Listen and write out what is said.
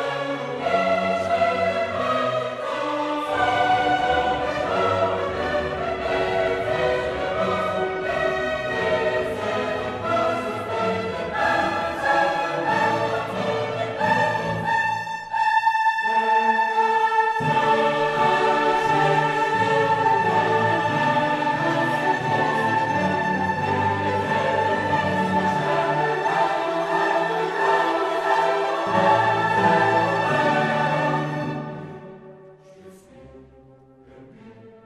(no speech)